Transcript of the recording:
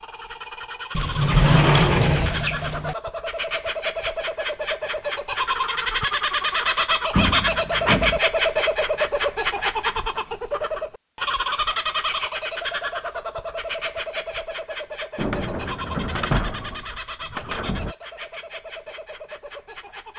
(no speech)